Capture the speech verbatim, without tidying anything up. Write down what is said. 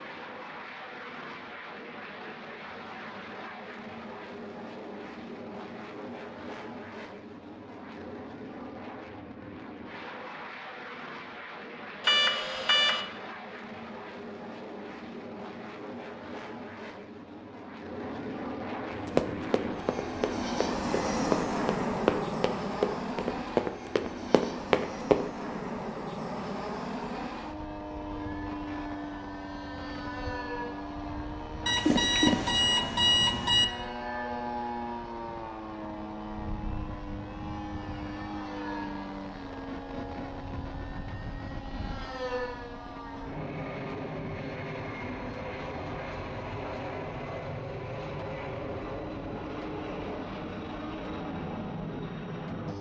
(no speech)